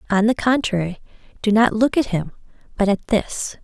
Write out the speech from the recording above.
On the contrary, do not look at him, but at this.